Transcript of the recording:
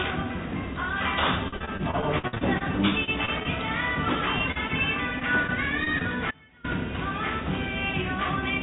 (no speech)